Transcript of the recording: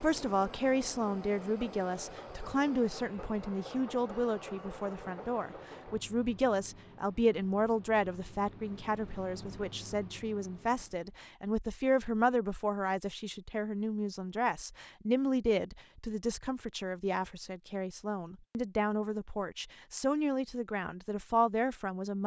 First of all, Carrie Sloane dared Ruby Gillis to climb to a certain point in the huge old willow tree before the front door, which Ruby Gillis, albeit in mortal dread of the fat green caterpillars with which said tree was infested, and with the fear of her mother before her eyes if she should tear her new muslin dress, nimbly did, to the discomfiture of the aforesaid Carrie Sloane, down over the porch, so nearly to the ground that a fall therefrom was a